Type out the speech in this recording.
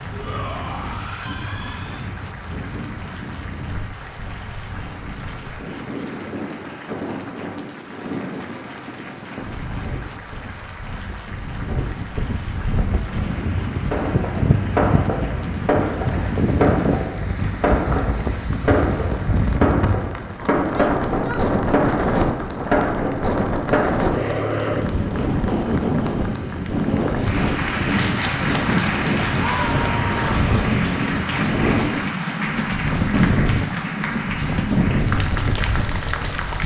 (no speech)